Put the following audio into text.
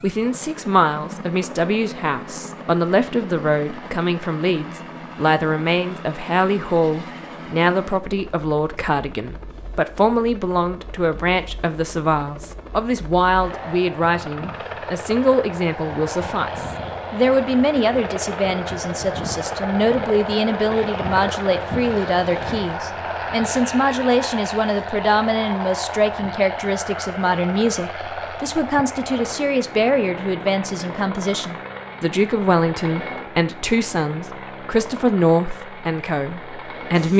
Within 6 miles of Miss W's house, on the left of the road coming from Leeds, lie the remains of Howley Hall, now the property of Lord Cardigan, but formerly belonged to a branch of the Savilles. Of this wild, weird writing, a single example will suffice. There would be many other disadvantages in such a system, notably the inability to modulate freely to other keys. And since modulation is one of the predominant and most striking characteristics of modern music, this would constitute a serious barrier to advances in composition. The Duke of Wellington and 2 sons, Christopher North and Co., and